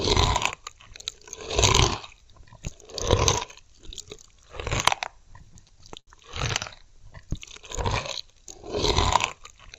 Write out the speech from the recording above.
(no speech)